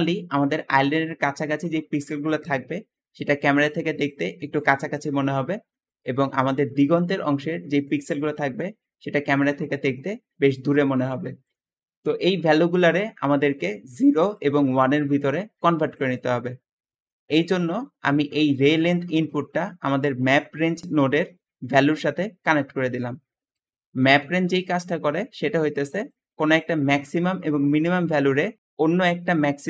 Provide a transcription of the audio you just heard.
আমাদের আইল্যান্ডের কাছাকাছি যে পিক্সেলগুলো থাকবে সেটা ক্যামেরা থেকে দেখতে একটু কাছাকাছি মনে হবে এবং আমাদের দিগন্তের অংশের যে পিক্সেলগুলো থাকবে সেটা ক্যামেরা থেকে দেখতে বেশ দূরে মনে হবে। তো এই ভ্যালুগুলারে আমাদেরকে 0 এবং 1 এর ভিতরে কনভার্ট করে নিতে হবে। এই জন্য আমি এই রে লেন্থ ইনপুটটা আমাদের ম্যাপ রেঞ্জ নোডের ভ্যালুর সাথে কানেক্ট করে দিলাম। ম্যাপ রেঞ্জ যেই কাজটা করে সেটা হইতেছে কোনো একটা ম্যাক্সিমাম এবং মিনিমাম ভ্যালুরে অন্য একটা